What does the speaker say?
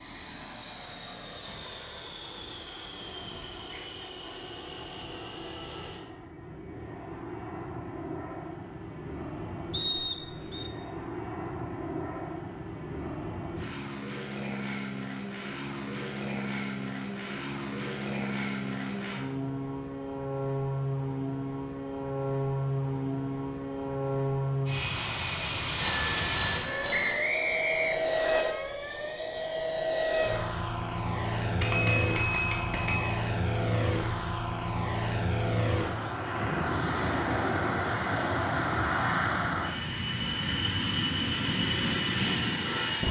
(no speech)